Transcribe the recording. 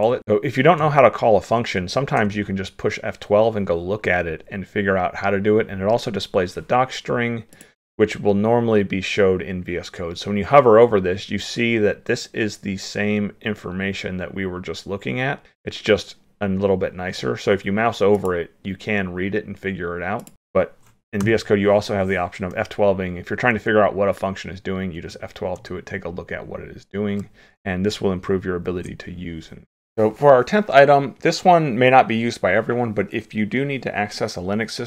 call it. So if you don't know how to call a function, sometimes you can just push F12 and go look at it and figure out how to do it. And it also displays the docstring, which will normally be showed in VS Code. So when you hover over this, you see that this is the same information that we were just looking at. It's just a little bit nicer. So if you mouse over it, you can read it and figure it out. But in VS Code, you also have the option of F12ing. If you're trying to figure out what a function is doing, you just F12 to it, take a look at what it is doing, and this will improve your ability to use it. So for our 10th item, this one may not be used by everyone, but if you do need to access a Linux system,